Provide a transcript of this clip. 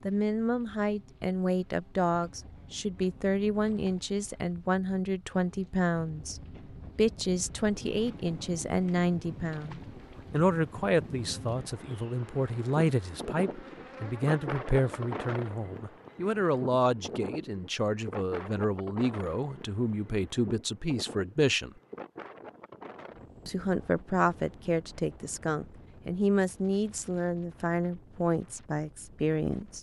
The minimum height and weight of dogs should be 31 inches and 120 pounds. Bitches 28 inches and 90 pounds. In order to quiet these thoughts of evil import, he lighted his pipe and began to prepare for returning home. You enter a lodge gate in charge of a venerable Negro, to whom you pay 2 bits apiece for admission. Those who hunt for profit care to take the skunk, and he must needs learn the finer points by experience.